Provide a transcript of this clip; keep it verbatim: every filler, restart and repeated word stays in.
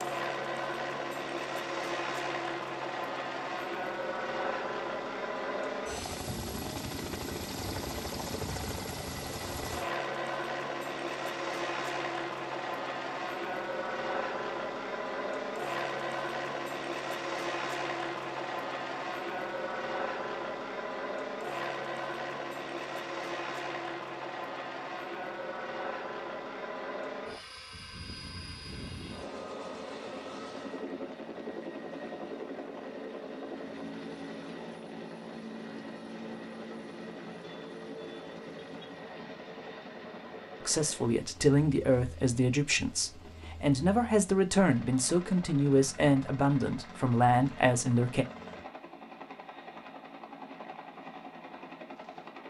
Successfully at tilling the earth as the Egyptians, and never has the return been so continuous and abundant from land as in their case.